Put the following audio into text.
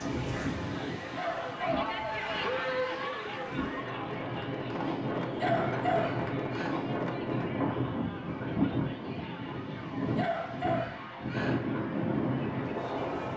(no speech)